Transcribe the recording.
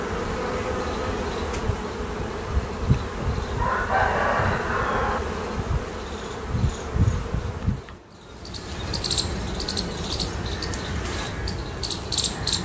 (no speech)